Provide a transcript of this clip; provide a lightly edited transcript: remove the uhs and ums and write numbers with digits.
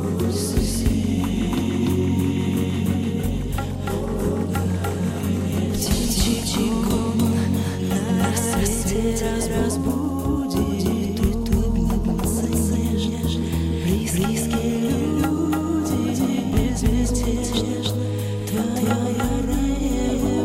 (no speech)